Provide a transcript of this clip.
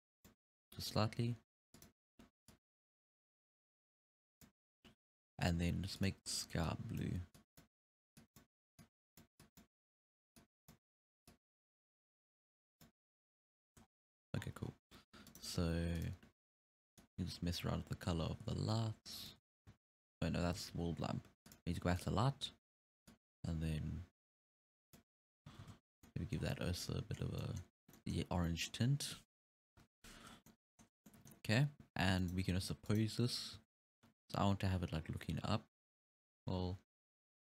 slightly. And then just make sky blue. Okay, cool. So you just mess around with the color of the lights. Oh no, that's wall lamp. Need to go back to light, and then maybe give that also a bit of a orange tint. Okay, and we can also pose this. So I want to have it like looking up. Well,